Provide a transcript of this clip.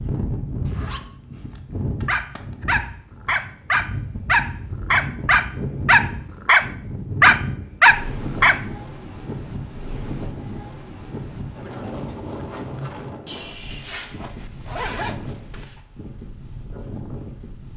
(no speech)